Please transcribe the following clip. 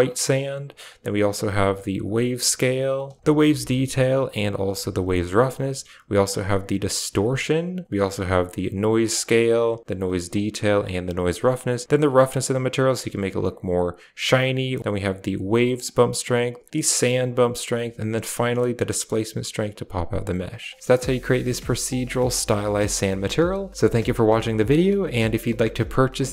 white sand. Then we also have the wave scale, the waves detail, and also the waves roughness. We also have the distortion. We also have the noise scale, the noise detail, and the noise roughness. Then the roughness of the material, so you can make it look more shiny. Then we have the waves bump strength, the sand bump strength, and then finally the displacement strength to pop out the mesh. So that's how you create this procedural stylized sand material. So thank you for watching the video, and if you'd like to purchase